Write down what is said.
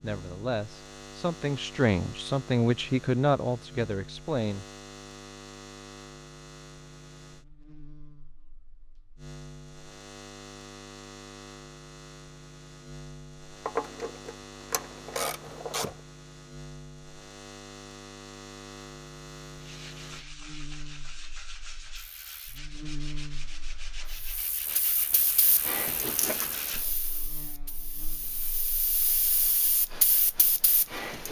Nevertheless, something strange, something which he could not altogether explain,